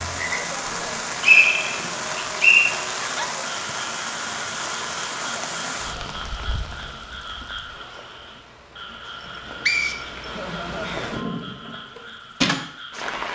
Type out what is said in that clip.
(no speech)